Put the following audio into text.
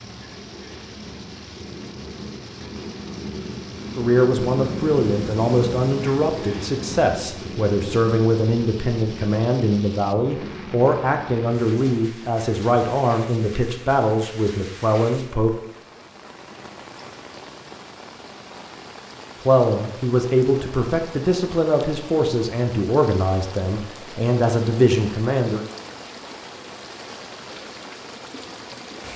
Career was one of brilliant and almost uninterrupted success, whether serving with an independent command in the Valley or acting under Lee as his right arm in the pitched battles with McClellan, Pope. He was able to perfect the discipline of his forces and to organize them, and as a division commander,